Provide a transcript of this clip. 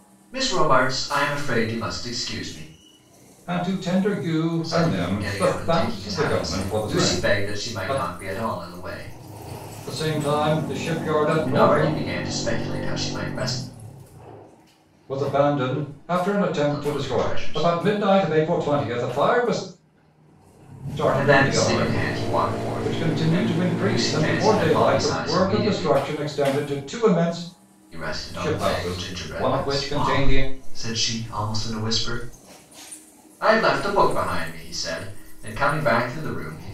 Miss Robarts, I am afraid you must excuse me. And to tender you and them the thanks of the government for the Lucy begged that she might not be at all in the way. At the same time, the shipyard at Norfolk already began to speculate how she might rest. Was abandoned after an attempt to destroy it. About midnight of April 20th, a fire was started in the island, which continued to increase, and before daylight, the work of destruction extended to 2 immense ship houses, one of which contained the... said she, almost in a whisper. "I've left a book behind me," he said, and coming back through the room,